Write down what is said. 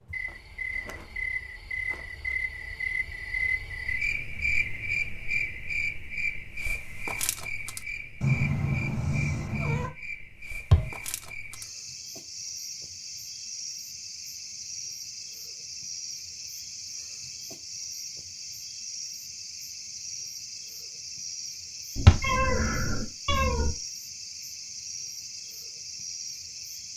(no speech)